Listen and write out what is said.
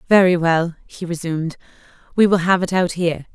"Very well," he resumed. "We will have it out here.